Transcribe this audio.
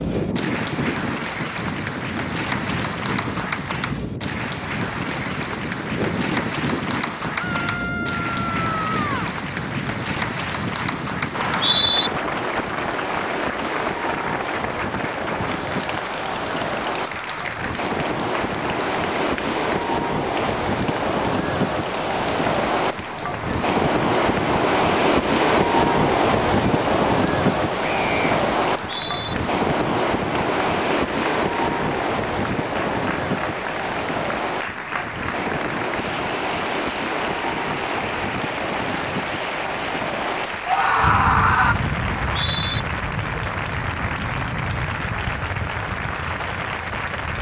(no speech)